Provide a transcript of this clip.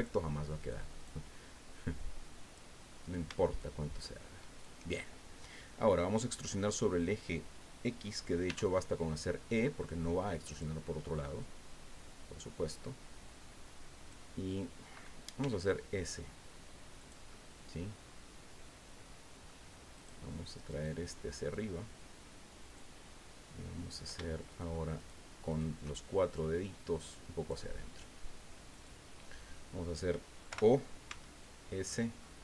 Perfecto jamás va a quedar. No importa cuánto se haga. Bien. Ahora vamos a extrusionar sobre el eje X, que de hecho basta con hacer E, porque no va a extrusionar por otro lado, por supuesto. Y vamos a hacer S. ¿Sí? Vamos a traer este hacia arriba. Y vamos a hacer ahora con los 4 deditos un poco hacia adentro. Vamos a hacer O, S,